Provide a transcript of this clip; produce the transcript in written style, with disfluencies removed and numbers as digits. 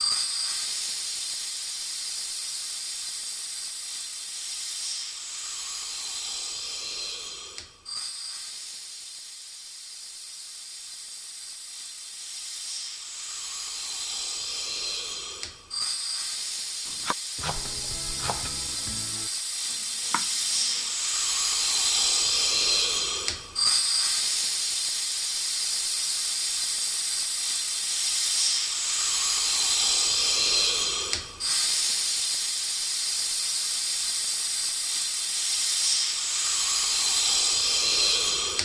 (no speech)